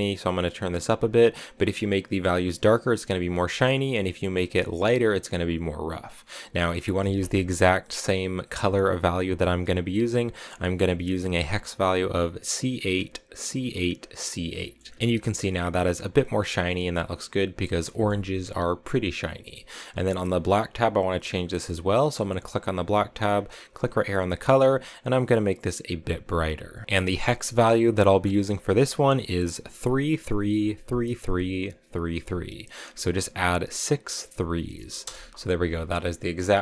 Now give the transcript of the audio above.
So I'm going to turn this up a bit, but if you make the values darker, it's going to be more shiny, and if you make it lighter, it's going to be more rough. Now, if you want to use the exact same color of value that I'm going to be using a hex value of C8, C8, C8. And you can see now that is a bit more shiny, and that looks good because oranges are pretty shiny. And then on the black tab, I want to change this as well. So I'm going to click on the black tab, click right here on the color, and I'm going to make this a bit brighter. And the hex value that I'll be using for this one is 333333. So just add 6 3s. So there we go. That is the exact